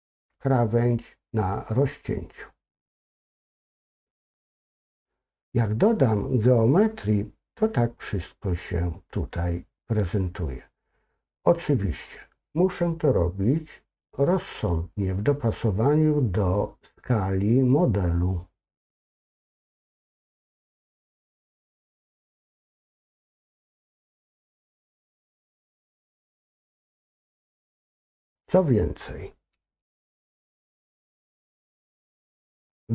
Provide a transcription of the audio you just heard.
krawędź na rozcięciu. Jak dodam geometrii, to tak wszystko się tutaj prezentuje. Oczywiście muszę to robić rozsądnie w dopasowaniu do skali modelu. Co więcej,